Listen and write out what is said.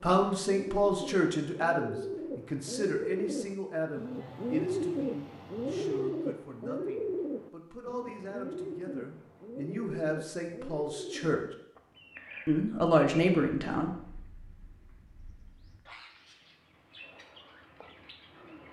Found St. Paul's Church into atoms, and consider any single atom it is to be sure good for nothing. But put all these atoms together, and you have St. Paul's Church. A large neighboring town.